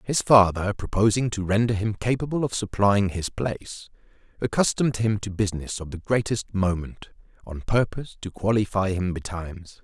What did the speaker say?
His father, proposing to render him capable of supplying his place, accustomed him to business of the greatest moment, on purpose to qualify him betimes.